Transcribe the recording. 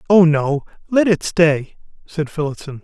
"Oh no, let it stay," said Phillotson.